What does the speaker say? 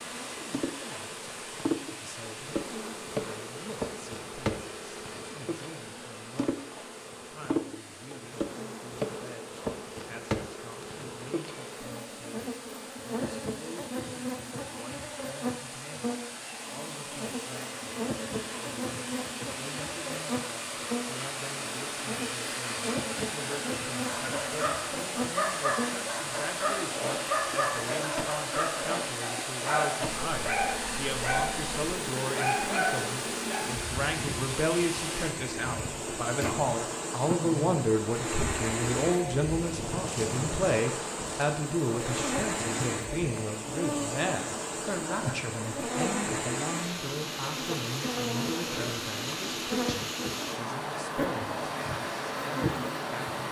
Rebellious apprentice out by the collar. Oliver wondered what kicking in the old gentleman's pocket in play had to do with his chances of being a great man. The rapture when it came with the long good afternoon under the caravan of his preaching was an experiment.